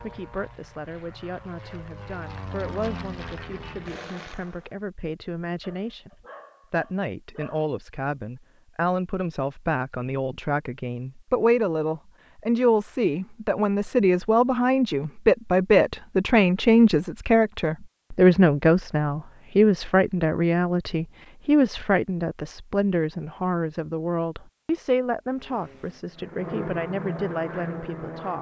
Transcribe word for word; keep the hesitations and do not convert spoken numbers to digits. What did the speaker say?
Mickey burnt this letter, which he ought not to have done, for it was one of the few tributes Miss Pembroke ever paid to imagination. That night, in Olaf's cabin, Alan put himself back on the old track again. But wait a little, and you will see that when the city is well behind you, bit by bit, the train changes its character. There was no ghost now. He was frightened at reality. He was frightened at the splendors and horrors of the world. You say let them talk, persisted Ricky, but I never did like letting people talk.